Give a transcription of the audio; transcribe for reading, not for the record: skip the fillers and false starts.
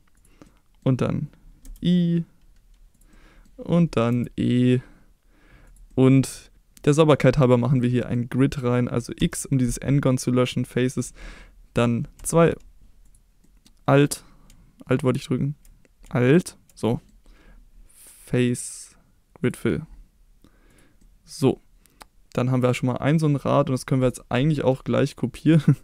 und dann I und dann E und der Sauberkeit halber machen wir hier ein Grid rein, also X, um dieses N-Gon zu löschen, Faces, dann 2, Alt wollte ich drücken, Alt, so, Face, Grid Fill. So, dann haben wir schon mal ein so ein Rad und das können wir jetzt eigentlich auch gleich kopieren.